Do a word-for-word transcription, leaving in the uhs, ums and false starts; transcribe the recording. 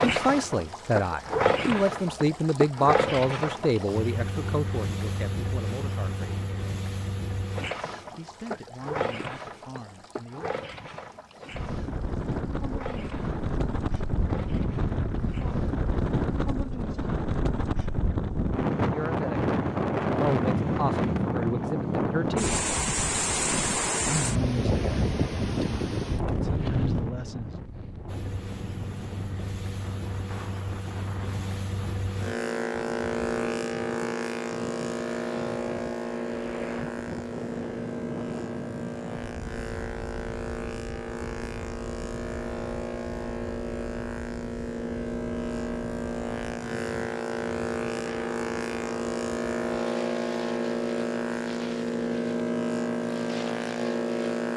Precisely, said I. He lets them sleep in the big box stalls of her stable where the extra coach horses were kept before the motor car race. He spent it wandering back the farm in the old You're a medic. Oh, it makes it possible for her to exhibit them in her teeth. Sometimes the lessons.